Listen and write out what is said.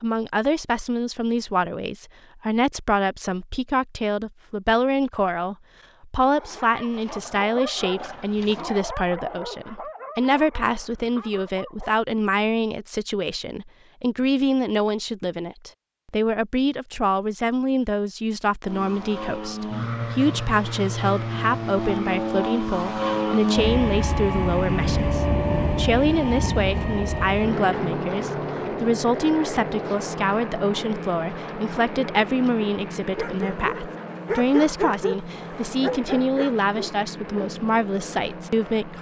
Among other specimens from these waterways, our nets brought up some peacock-tailed Flabelluran coral, polyps flattened into stylish shapes and unique to this part of the ocean. I never passed within view of it without admiring its situation and grieving that no one should live in it. They were a breed of trawl resembling those used off the Normandy coast. Huge pouches held half open by a floating pole and a chain laced through the lower meshes. Trailing in this way from these iron glove makers, the resulting receptacle scoured the ocean floor and collected every marine exhibit in their path. During this crossing, the sea continually lavished us with the most marvelous sights. Movement